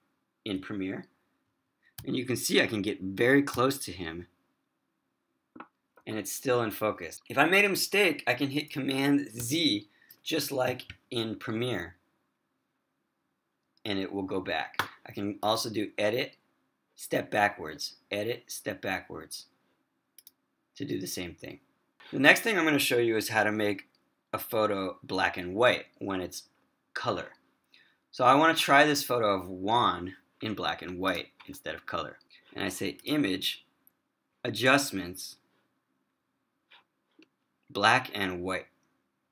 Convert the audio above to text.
in Premiere. And you can see I can get very close to him and it's still in focus. If I made a mistake, I can hit Command Z just like in Premiere and it will go back. I can also do Edit, Step Backwards, Edit, Step Backwards to do the same thing. The next thing I'm going to show you is how to make a photo black and white when it's color. So I want to try this photo of Juan in black and white instead of color. And I say Image, Adjustments, Black and White.